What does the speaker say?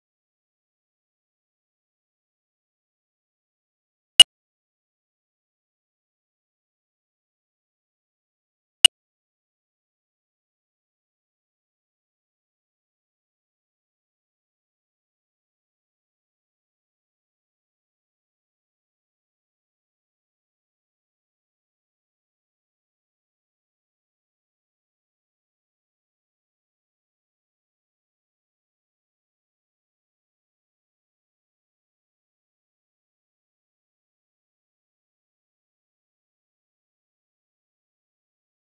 (no speech)